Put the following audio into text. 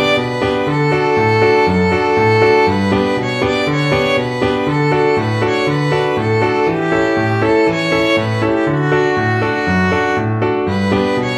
(no speech)